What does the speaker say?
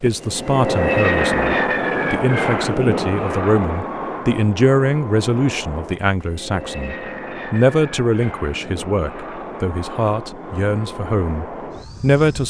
Is the Spartan heroism, the inflexibility of the Roman, the enduring resolution of the Anglo-Saxon, never to relinquish his work, though his heart yearns for home, never to